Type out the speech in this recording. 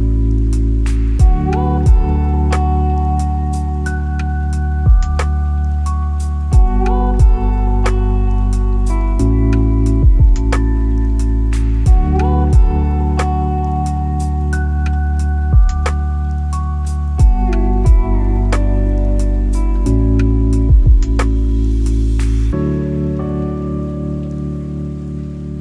(no speech)